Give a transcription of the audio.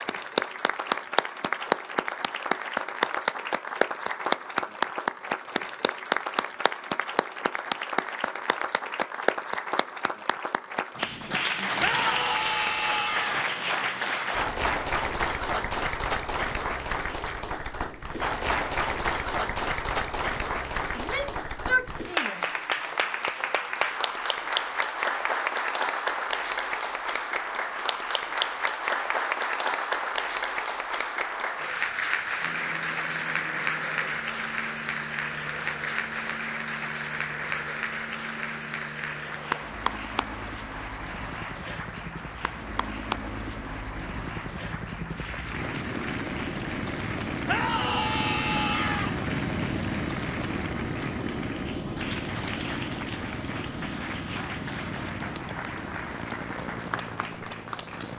(no speech)